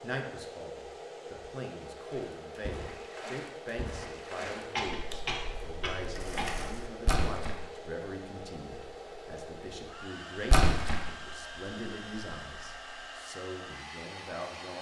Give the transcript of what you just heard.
Night was falling. The plain was cold and vague. Great banks of violet waves were rising in the twilight. Reverie continued. As the bishop grew great and resplendent in his eyes, so he went about